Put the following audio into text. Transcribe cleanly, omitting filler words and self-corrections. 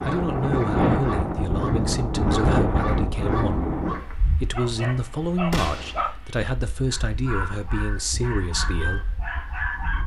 I do not know how early the alarming symptoms of her malady came on. It was in the following March that I had the first idea of her being seriously ill.